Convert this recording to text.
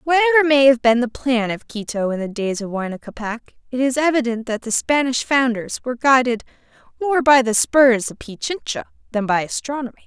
Whatever may have been the plan of Quito in the days of Huayna Capac, it is evident that the Spanish founders were guided more by the spurs of Pichincha than by astronomy.